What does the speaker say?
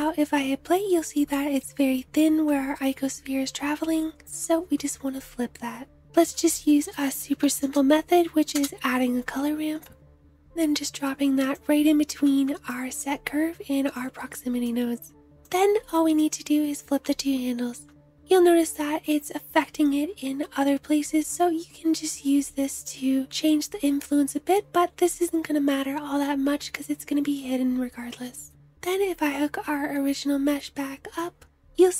Now, if I hit play, you'll see that it's very thin where our icosphere is traveling, so we just want to flip that. Let's just use a super simple method, which is adding a color ramp, then just dropping that right in between our set curve and our proximity nodes. Then all we need to do is flip the two handles. You'll notice that it's affecting it in other places, so you can just use this to change the influence a bit, but this isn't going to matter all that much because it's going to be hidden regardless. Then if I hook our original mesh back up, you'll